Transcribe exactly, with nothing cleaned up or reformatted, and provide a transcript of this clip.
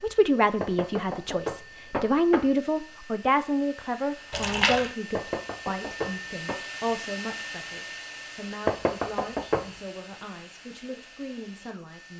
Which would you rather be if you had the choice? Divinely beautiful, or dazzlingly clever, or angelically good? White and thin, also much freckled. Her mouth was large, and so were her eyes, which looked green in sunlight and